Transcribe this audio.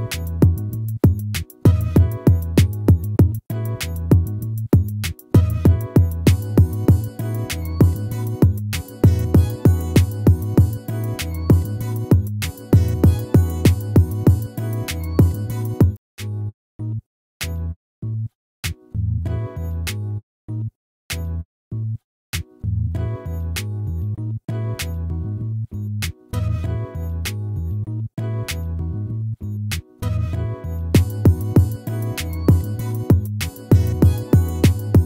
(no speech)